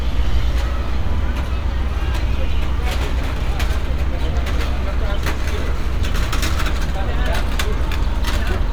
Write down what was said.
(no speech)